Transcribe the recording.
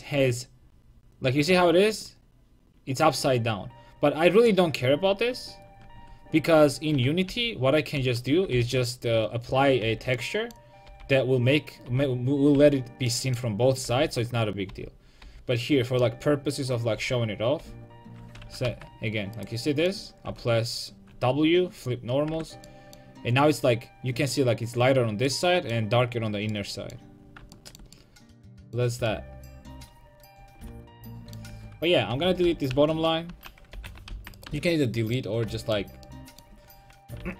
has, like, you see how it is? It's upside down. But I really don't care about this, because in Unity, what I can just do is just apply a texture that will let it be seen from both sides, so it's not a big deal. But here, for like purposes of like showing it off, so again, like you see this, I'll press W, flip normals, and now it's like, you can see like it's lighter on this side and darker on the inner side. So that's that. But yeah, I'm gonna delete this bottom line. You can either delete or just like